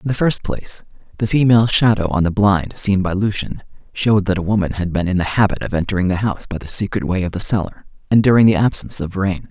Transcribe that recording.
The first place, the female shadow on the blind seen by Lucian showed that a woman had been in the habit of entering the house by the secret way of the cellar, and during the absence of rain,